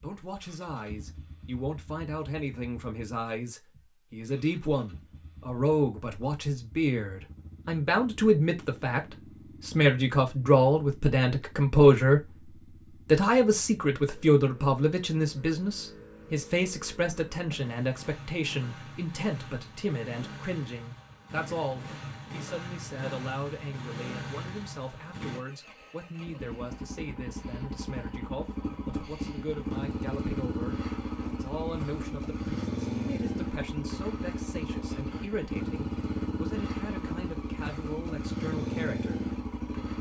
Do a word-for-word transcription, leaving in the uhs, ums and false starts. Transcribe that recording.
Don't watch his eyes. You won't find out anything from his eyes. He is a deep one, a rogue, but watch his beard." "I'm bound to admit the fact," Smerdyakoff drawled with pedantic composure, "that I have a secret with Fyodor Pavlovitch in this business." His face expressed attention and expectation, intent but timid and cringing. "That's all," he suddenly said aloud angrily, and wondered himself afterwards what need there was to say this then to Smerdyakoff. "But what's the good of my galloping over? It's all a notion of the priest's." He made his depression so vexatious and irritating was that it had a kind of casual, external character.